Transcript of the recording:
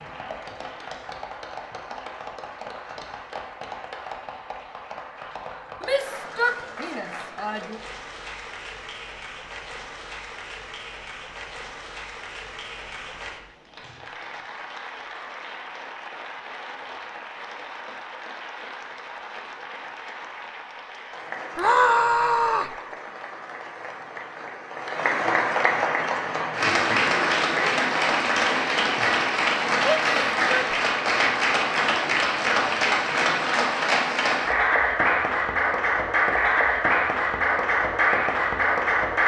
Mr. Penis.